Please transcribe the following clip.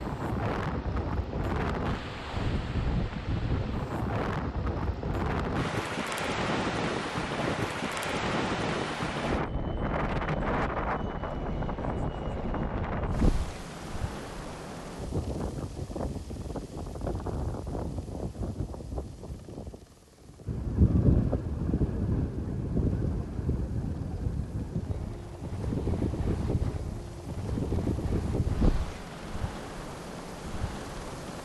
(no speech)